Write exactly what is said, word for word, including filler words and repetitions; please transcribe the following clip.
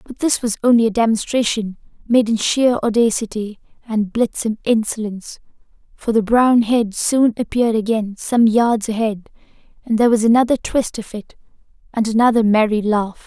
But this was only a demonstration made in sheer audacity and blithesome insolence, for the brown head soon appeared again some yards ahead, and there was another twist of it, and another merry laugh.